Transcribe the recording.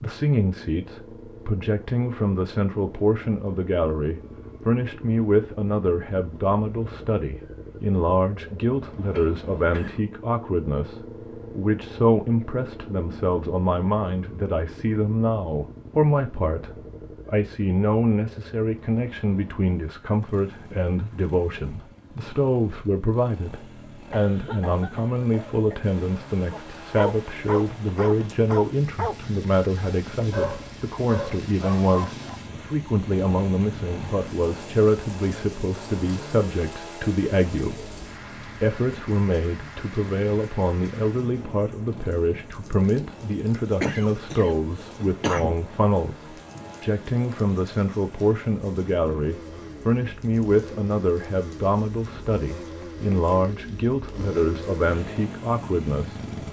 The singing seat, projecting from the central portion of the gallery, furnished me with another hebdomadal study, in large gilt letters of antique awkwardness, which so impressed themselves on my mind that I see them now. For my part, I see no necessary connection between discomfort and devotion. The stoves were provided, and an uncommonly full attendance the next Sabbath showed the very general interest the matter had excited. The chorister even was frequently among the missing, but was charitably supposed to be subject to the ague. Efforts were made to prevail upon the elderly part of the parish to permit the introduction of stoves with long funnels. Projecting from the central portion of the gallery, furnished me with another hebdomadal study, in large gilt letters of antique awkwardness,